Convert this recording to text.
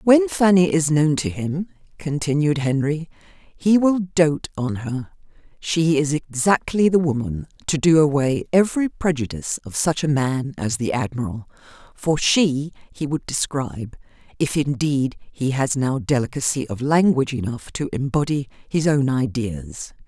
"When Fanny is known to him," continued Henry, "he will dote on her. She is exactly the woman to do away every prejudice of such a man as the Admiral, for she he would describe, if indeed he has now delicacy of language enough to embody his own ideas."